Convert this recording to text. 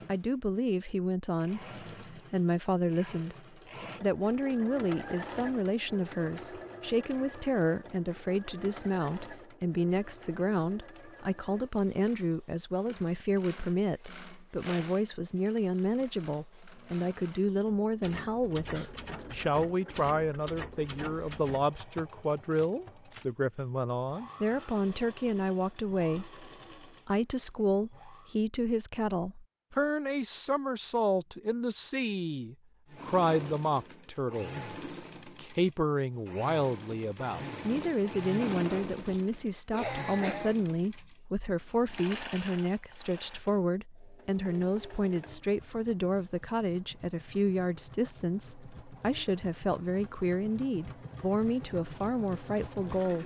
I do believe," he went on, and my father listened, "that Wandering Willie is some relation of hers. Shaken with terror and afraid to dismount and be next the ground, I called upon Andrew as well as my fear would permit, but my voice was nearly unmanageable, and I could do little more than howl with it." "Shall we try another figure of the lobster quadrille?" the Griffin went on. Thereupon Turkey and I walked away, I to school, he to his cattle. "Turn a somersault in the sea," cried the Mock Turtle, capering wildly about. Neither is it any wonder that when Missy stopped almost suddenly, with her forefeet and her neck stretched forward, and her nose pointed straight for the door of the cottage at a few yards' distance, I should have felt very queer indeed, bore me to a far more frightful goal.